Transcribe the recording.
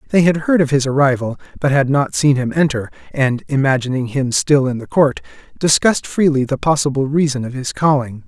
They had heard of his arrival, but had not seen him enter, and, imagining him still in the court, discussed freely the possible reason of his calling.